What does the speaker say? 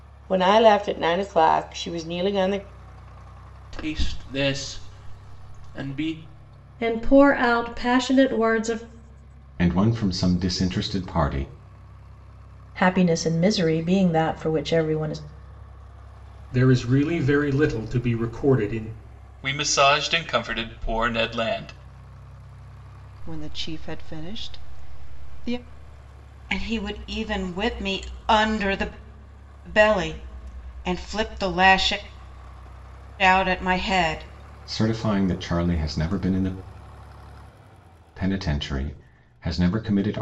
When I left at 9 o'clock, she was kneeling on the... Taste this, and pour out passionate words of... And one from some disinterested party. Happiness and misery being that for which everyone is... There is really very little to be recorded in... We massaged and comforted poor Ned Land. When the chief had finished, and he would even whip me under the belly and flip the lash out at my head, certifying that Charlie has never been in the penitentiary, has never committed